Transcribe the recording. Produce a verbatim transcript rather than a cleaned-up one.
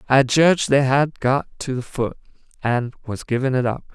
I judged they had got to the foot, and was giving it up.